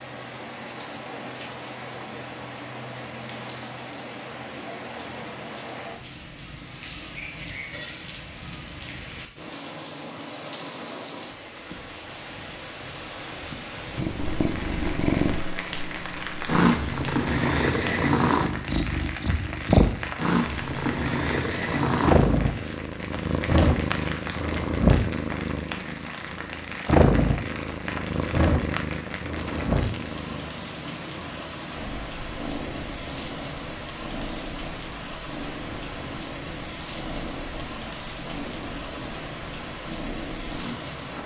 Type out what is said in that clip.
(no speech)